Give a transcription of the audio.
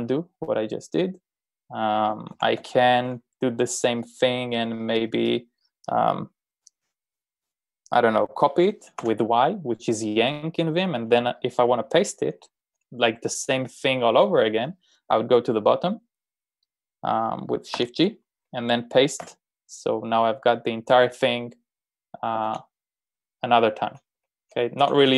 undo what I just did. I can do the same thing and maybe, I don't know, copy it with Y, which is yank in Vim. And then if I want to paste it, like the same thing all over again, I would go to the bottom with Shift G and then paste. So now I've got the entire thing another time. Okay, not really